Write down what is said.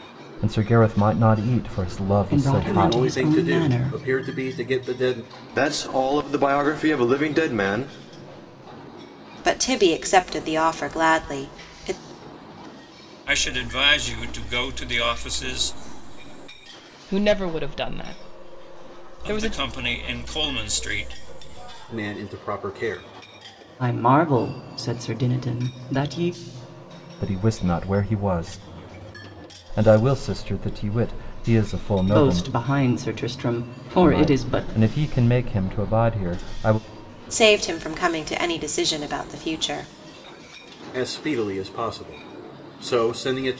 and Sir Gareth might not eat, for his love was so hot. The only thing to do appeared to be to get the dead. That's all of the biography of a living dead man? But Tibby accepted the offer gladly. I should advise you to go to the offices. Who never would have done that. There was a company in Coleman Street. Man into proper care. I marvel, said Sir Dinadan, that ye... But he wist not where he was. And I will, sister, that ye wit, he is a full nobleman. Boast behind Sir Tristram, or it is but... And if ye can make him to abide here, I will... Saved him from coming to any decision about the future. As speedily as possible. So, sending it